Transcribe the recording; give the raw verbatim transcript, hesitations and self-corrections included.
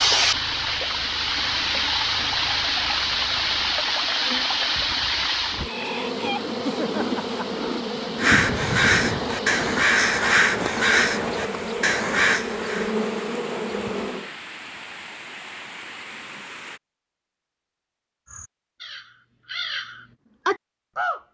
(no speech)